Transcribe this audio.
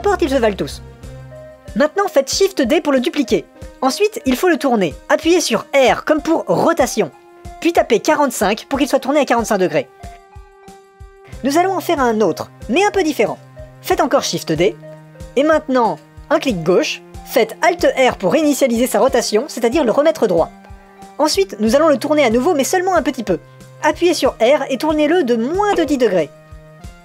Qu'importe, ils se valent tous. Maintenant, faites Shift D pour le dupliquer. Ensuite, il faut le tourner. Appuyez sur R comme pour rotation. Puis tapez 45 pour qu'il soit tourné à 45 degrés. Nous allons en faire un autre, mais un peu différent. Faites encore Shift D. Et maintenant, un clic gauche. Faites Alt R pour réinitialiser sa rotation, c'est-à-dire le remettre droit. Ensuite, nous allons le tourner à nouveau, mais seulement un petit peu. Appuyez sur R et tournez-le de moins de 10 degrés.